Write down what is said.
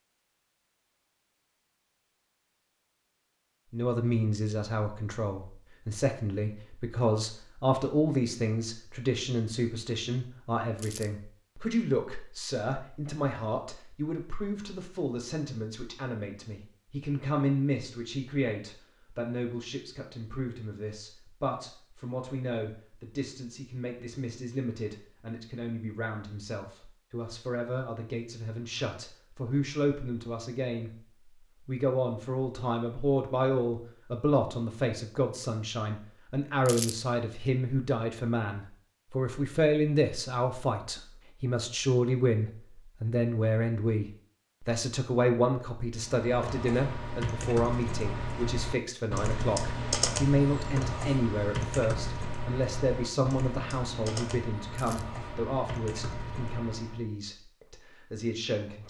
No other means is at our control. And secondly, because, after all these things, tradition and superstition are everything. Could you look, sir, into my heart, you would approve to the full the sentiments which animate me. He can come in mist which he create. That noble ship's captain proved him of this. But, from what we know, the distance he can make this mist is limited, and it can only be round himself. To us forever are the gates of heaven shut, for who shall open them to us again? We go on for all time abhorred by all, a blot on the face of God's sunshine, an arrow in the side of him who died for man. For if we fail in this our fight, he must surely win, and then where end we? Thus I took away one copy to study after dinner and before our meeting, which is fixed for 9 o'clock. He may not enter anywhere at the first, unless there be someone of the household who bid him to come, though afterwards he can come as he please, as he had shown